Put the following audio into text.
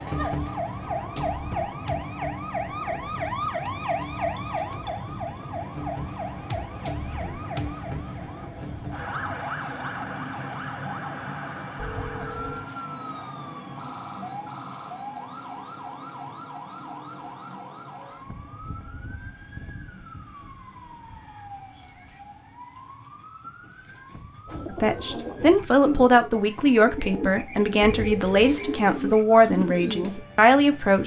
Fetched. Then Philip pulled out the Weekly York paper and began to read the latest accounts of the war then raging. Riley approached